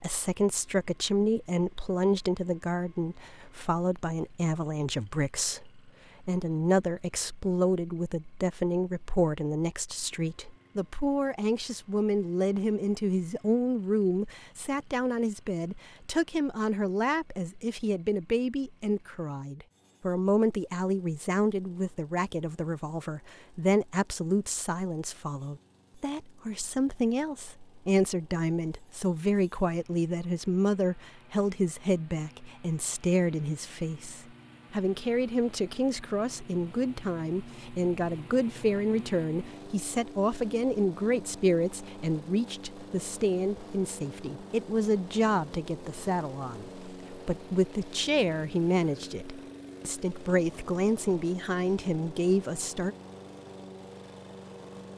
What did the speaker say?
A second struck a chimney and plunged into the garden, followed by an avalanche of bricks. And another exploded with a deafening report in the next street. The poor, anxious woman led him into his own room, sat down on his bed, took him on her lap as if he had been a baby, and cried. For a moment the alley resounded with the racket of the revolver. Then absolute silence followed. "That or something else," answered Diamond, so very quietly that his mother held his head back and stared in his face. Having carried him to King's Cross in good time and got a good fare in return, he set off again in great spirits and reached the stand in safety. It was a job to get the saddle on, but with the chair he managed it. Braith, glancing behind him, gave a start